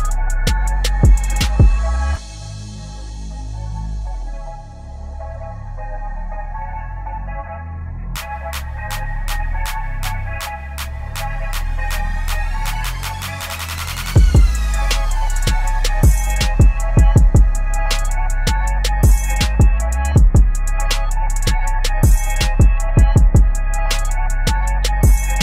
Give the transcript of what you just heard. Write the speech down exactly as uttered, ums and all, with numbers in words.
(no speech)